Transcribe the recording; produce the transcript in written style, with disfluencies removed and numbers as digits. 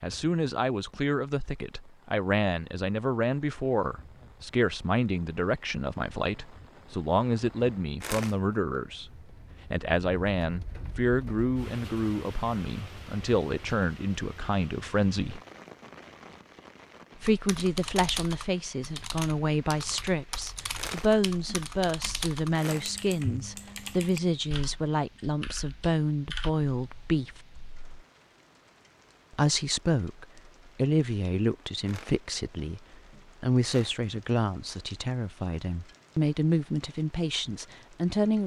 As soon as I was clear of the thicket, I ran as I never ran before, scarce minding the direction of my flight, so long as it led me from the murderers. And as I ran, fear grew and grew upon me, until it turned into a kind of frenzy. Frequently the flesh on the faces had gone away by strips, the bones had burst through the mellow skins, the visages were like lumps of boned, boiled beef. As he spoke, Olivier looked at him fixedly, and with so straight a glance that he terrified him. He made a movement of impatience, and turning